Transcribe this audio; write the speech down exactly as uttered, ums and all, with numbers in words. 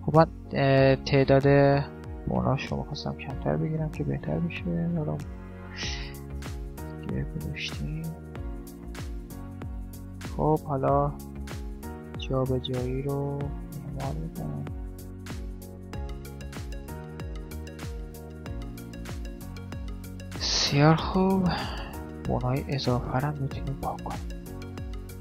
خب من تعداد بوناش رو خواستم کمتر بگیرم که بهتر بشه. حالا دیگه گذاشتیم. خب حالا جابجایی رو اعمال میکنم. بسیار خوب. بونای اضافه رو میتونیم پاک کنیم.